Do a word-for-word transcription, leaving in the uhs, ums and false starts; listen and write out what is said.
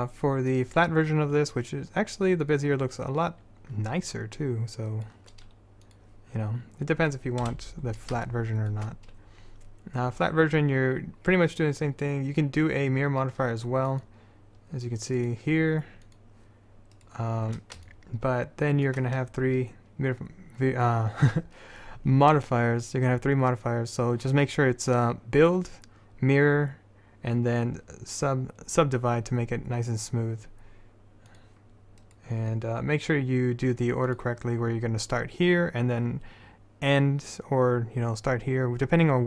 Uh, for the flat version of this, which is actually the Bezier looks a lot nicer too, so you know, it depends if you want the flat version or not. Now, flat version, you're pretty much doing the same thing. You can do a mirror modifier as well, as you can see here, um, but then you're going to have three uh, modifiers. You're going to have three modifiers, so just make sure it's uh, build, mirror, and then sub subdivide to make it nice and smooth. And uh, make sure you do the order correctly, where you're going to start here and then end, or you know, start here, depending on